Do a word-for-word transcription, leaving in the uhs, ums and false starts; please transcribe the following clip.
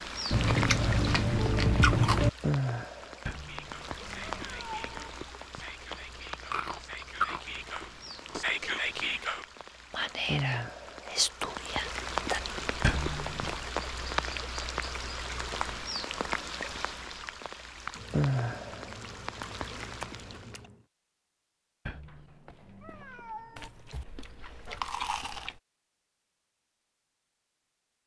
Manera estudiada.